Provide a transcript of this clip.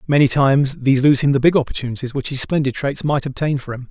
Many times these lose him the big opportunities which his splendid traits might obtain for him.